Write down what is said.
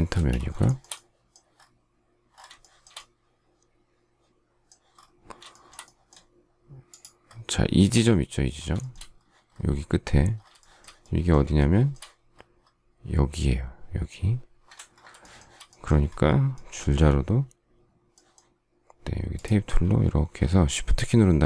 센터면이고요. 자, 이 지점 있죠, 이 지점. 여기 끝에. 이게 어디냐면 여기에요, 여기. 그러니까 줄자로도 네, 여기 테이프 툴로 이렇게 해서 Shift 키 누른